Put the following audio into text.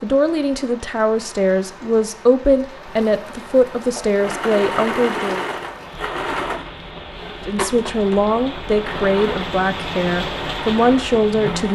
The door leading to the tower stairs was open, and at the foot of the stairs lay Uncle George, in which her long, thick braid of black hair from one shoulder to the